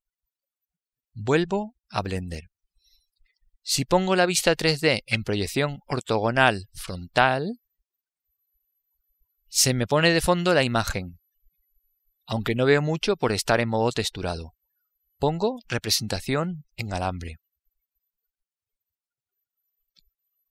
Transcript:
Vuelvo a Blender. Si pongo la vista 3D en proyección ortogonal frontal, se me pone de fondo la imagen, aunque no veo mucho por estar en modo texturado. Pongo representación en alambre.